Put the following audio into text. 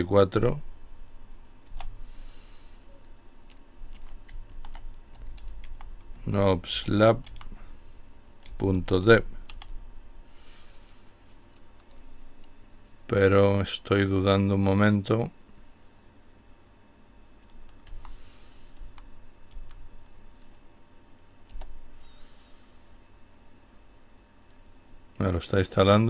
4. Nobslab.dev, pero estoy dudando un momento. Me lo está instalando.